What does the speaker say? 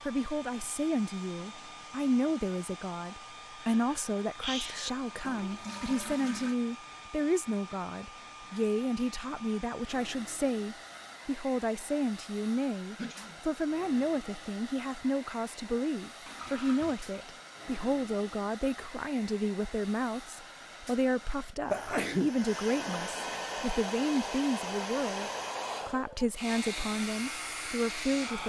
For behold, I say unto you, I know there is a God, and also that Christ shall come. But he said unto me, There is no God. Yea, and he taught me that which I should say. Behold, I say unto you, Nay. For if a man knoweth a thing, he hath no cause to believe, for he knoweth it. Behold, O God, they cry unto thee with their mouths, while they are puffed up, even to greatness, with the vain things of the world. Clapped his hands upon them, they were filled with the